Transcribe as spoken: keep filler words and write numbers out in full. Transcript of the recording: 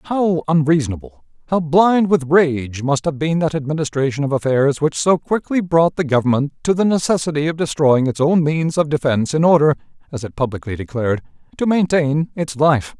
How unreasonable, how blind with rage must have been that administration of affairs which so quickly brought the government to the necessity of destroying its own means of defense in order, as it publicly declared, to maintain its life.